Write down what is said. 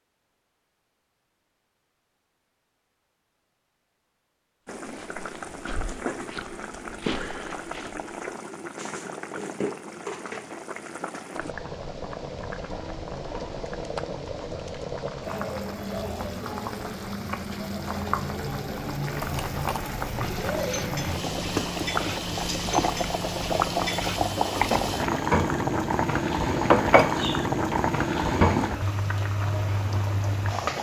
(no speech)